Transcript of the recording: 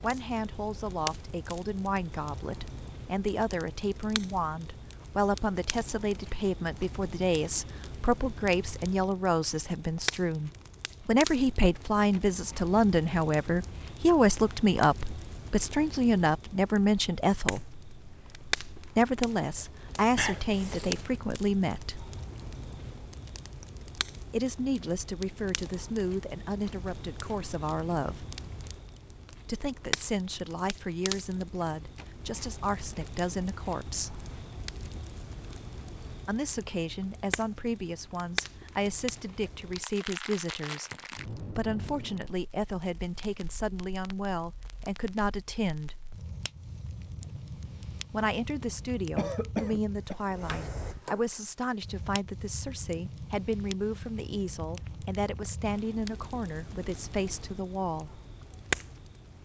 One hand holds aloft a golden wine goblet, and the other a tapering wand, while upon the tessellated pavement before the dais purple grapes and yellow roses have been strewn. Whenever he paid flying visits to London, however, he always looked me up, but, strangely enough, never mentioned Ethel. Nevertheless, I ascertained that they frequently met. It is needless to refer to the smooth and uninterrupted course of our love. To think that sin should lie for years in the blood, just as arsenic does in a corpse! On this occasion, as on previous ones, I assisted Dick to receive his visitors, but unfortunately Ethel had been taken suddenly unwell and could not attend. When I entered the studio, gloomy in the twilight, I was astonished to find that the Circe had been removed from the easel, and that it was standing in a corner with its face to the wall.